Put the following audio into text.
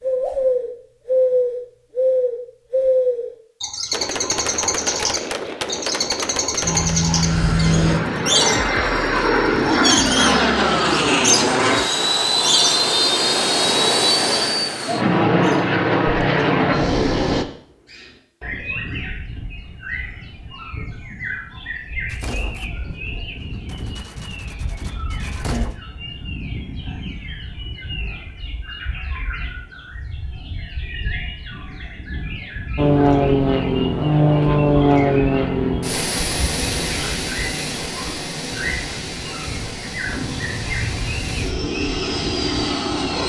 (no speech)